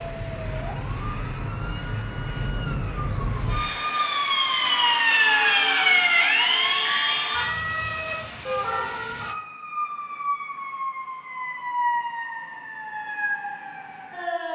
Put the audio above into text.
(no speech)